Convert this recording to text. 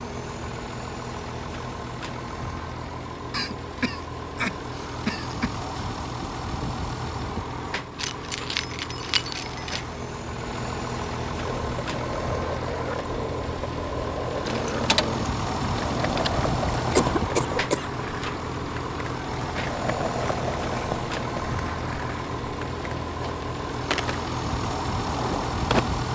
(no speech)